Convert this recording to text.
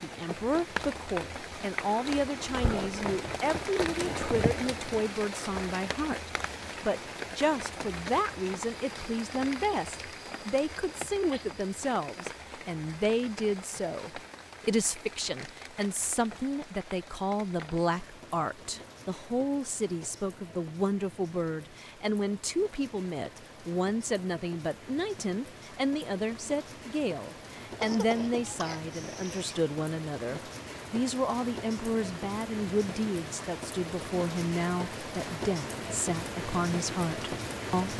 The Emperor, the court, and all the other Chinese knew every little twitter in the toy bird song by heart. But just for that reason, it pleased them best. They could sing with it themselves, and they did so. It is fiction, and something that they call the black art. The whole city spoke of the wonderful bird, and when two people met, one said nothing but Knighton, and the other said Gale. And then they sighed and understood one another. These were all the Emperor's bad and good deeds that stood before him now that death sat upon his heart.